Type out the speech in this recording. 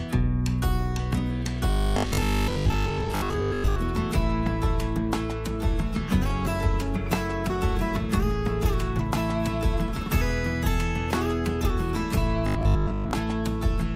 (no speech)